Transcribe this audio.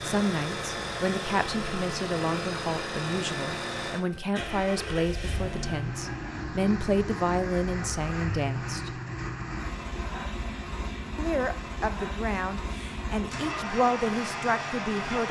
Some nights, when the captain permitted a longer halt than usual, and when campfires blazed before the tents, men played the violin and sang and danced. Clear of the ground, and each blow that he struck could be heard